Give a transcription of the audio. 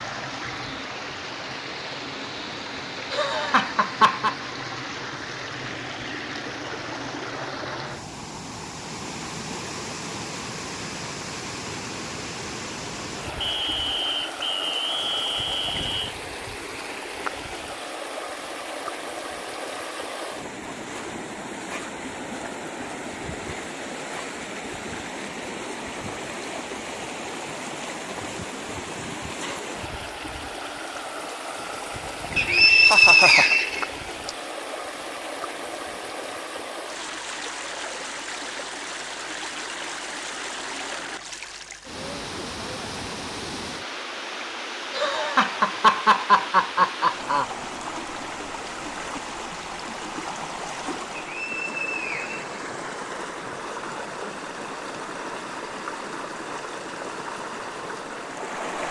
(no speech)